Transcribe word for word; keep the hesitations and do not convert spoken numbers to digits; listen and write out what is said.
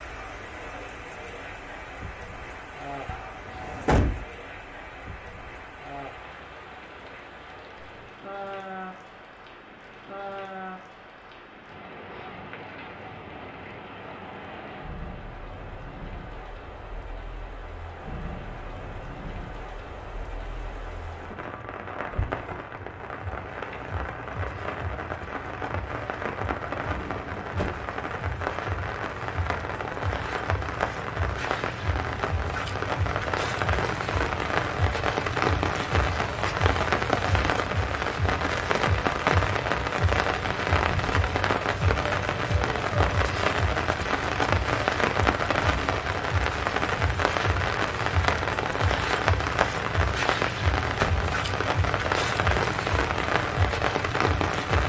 (no speech)